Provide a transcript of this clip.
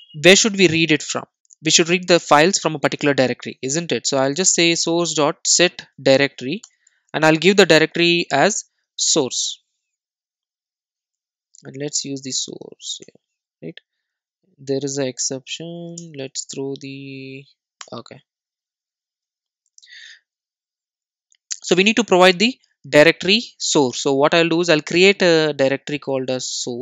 where should we read it from? We should read the files from a particular directory, isn't it? So I'll just say source.set directory, and I'll give the directory as source. And let's use the source here, right? There is an exception. Let's throw the, okay. So we need to provide the directory source. So what I'll do is I'll create a directory called as source.